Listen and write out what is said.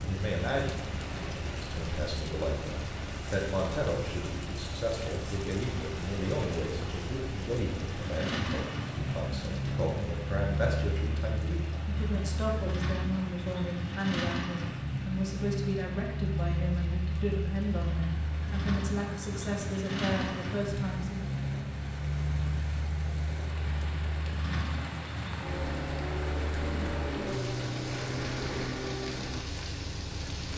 You may imagine when testing go like that Montello should be successful. He'll get even with them. One of the only ways that you'll get even with a man constantly calling you a crank, that's to attribute time to leave. If you're going to stop what is going on with all the animal activism, and we're supposed to be directed by him and we do depend on him, how come it's lack of success this affair for the first time since?